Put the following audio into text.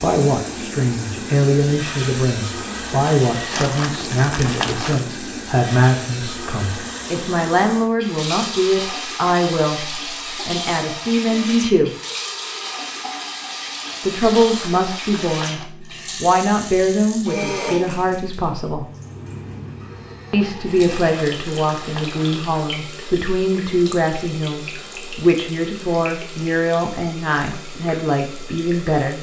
By what strange alienation of the brain, by what sudden snapping of the sense had madness come? If my landlord will not do it, I will, and add a steam engine too. The troubles must be borne. Why not bear them with as good a heart as possible? It used to be a pleasure to walk in the green hollow between the two grassy hills, which heretofore Muriel and I had liked even better